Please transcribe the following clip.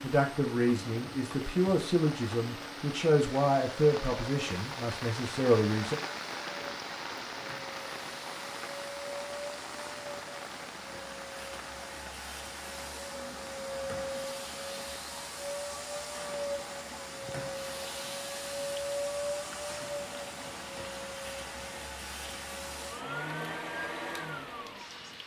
deductive reasoning is the pure syllogism which shows why a third proposition must necessarily result.